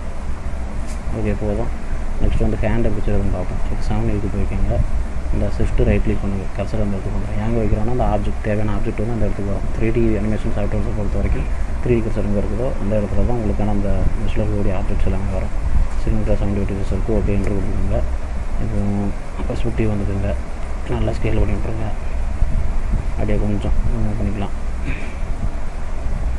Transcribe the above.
Okay போதும். Next வந்து fan temperature எதுவும் பார்ப்போம். இப்போ 7 இதுக்கு போய்க்கோங்க. இந்த ஷிஃப்ட் ரைட் கிளிக் பண்ணுங்கள். கர்சர் அந்த இடத்துக்கு வந்துடும். எங்கே வைக்கிறோன்னா அந்த ஆப்ஜெக்ட் தேவையான ஆப்ஜெக்ட் வந்து அந்த இடத்துக்கு வரும். 3D அனிமேஷன் சாஃப்ட்வேர்ஸை பொறுத்த வரைக்கும் 3D கர்சர் எங்கே இருக்குதோ அந்த இடத்துல தான் உங்களுக்கான அந்த மிஷில் இருக்கக்கூடிய ஆப்ஜெக்ட்ஸ் எல்லாமே வரும். சிலிண்டர் 70 இருக்குது. ஓகே என்று கொடுத்துருங்க. இப்போ பெர்ஸ்பெக்டிவ் வந்துக்குங்க. நல்லா ஸ்கேல் பண்ணி விட்ருங்க. அப்படியே கொஞ்சம் பண்ணிக்கலாம்.